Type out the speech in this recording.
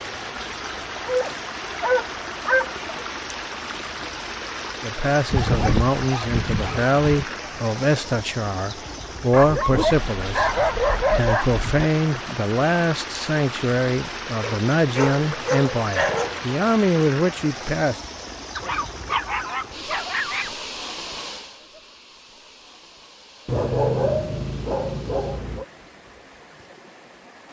The passage of the mountains into the valley of Estachar, or Persepolis, and profaned the last sanctuary of the Magian Empire. The army with which he passed